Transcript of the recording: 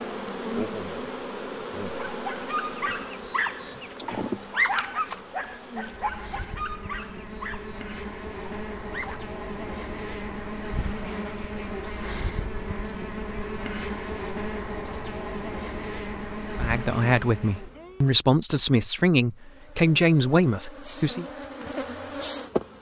Mhm. Bag that I had with me. In response to Smith's ringing, came James Weymouth, who